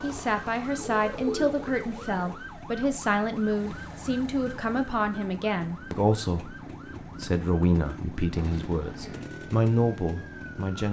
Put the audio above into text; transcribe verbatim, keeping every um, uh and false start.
He sat by her side until the curtain fell, but his silent mood seemed to have come upon him again. "Also," said Rowena, repeating his words, "my noble, my gentle